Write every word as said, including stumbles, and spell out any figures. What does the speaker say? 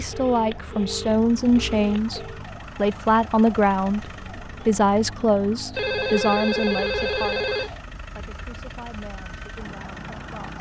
mixed alike from stones and chains, lay flat on the ground, his eyes closed, his arms and legs apart, like a crucified man taken down from a cross.